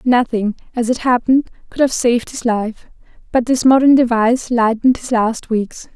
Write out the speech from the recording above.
Nothing, as it happened, could have saved his life, but this modern device lightened his last weeks.